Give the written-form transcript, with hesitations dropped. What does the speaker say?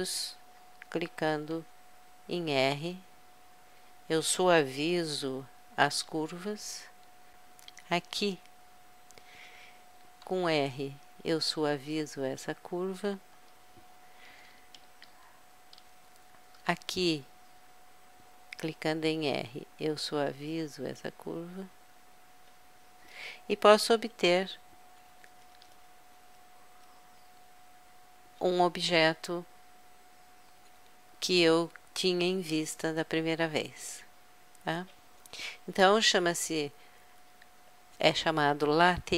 clicando em R, eu suavizo as curvas. Aqui, com R, eu suavizo essa curva. Aqui, clicando em R, eu suavizo essa curva. E posso obter um objeto que eu tinha em vista da primeira vez, tá? Então, é chamado latte